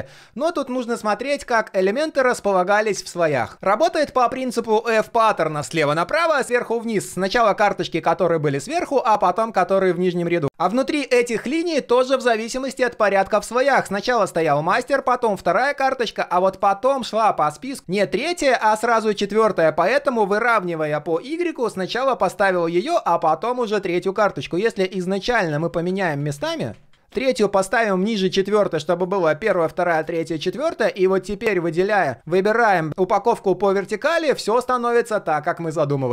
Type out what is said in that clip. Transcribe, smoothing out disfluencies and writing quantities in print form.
Но тут нужно смотреть, как элементы располагались в слоях. Работает по принципу F-паттерна слева направо, сверху вниз. Сначала карточки, которые были сверху, а потом которые в нижнем ряду. А внутри этих линий тоже в зависимости от порядка в слоях. Сначала стоял мастер, потом вторая карточка, а вот потом шла по списку не третья, а сразу четвертая. Поэтому, выравнивая по Y, сначала поставил ее, а потом уже третью карточку. Если изначально мы поменяем местами, третью поставим ниже четвертой, чтобы было первая, вторая, третья, четвертая. И вот теперь, выбираем упаковку по вертикали, все становится так, как мы задумывали.